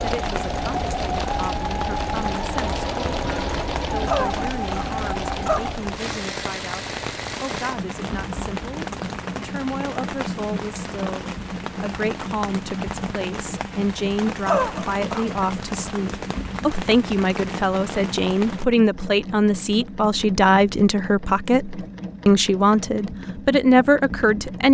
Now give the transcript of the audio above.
that it was a complicated problem, her common sense told her. Those were yearning arms and aching vision cried out, "Oh God, is it not simple?" The turmoil of her soul was stilled. A great calm took its place, and Jane dropped quietly off to sleep. "Oh, thank you, my good fellow," said Jane, putting the plate on the seat while she dived into her pocket. She wanted, but it never occurred to anyone